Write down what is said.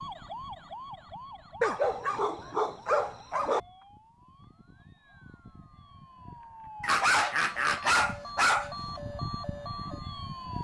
(no speech)